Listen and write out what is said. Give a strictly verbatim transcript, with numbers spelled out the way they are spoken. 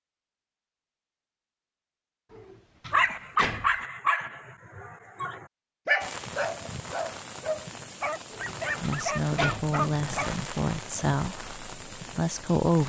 Must know the whole lesson for itself. Must go over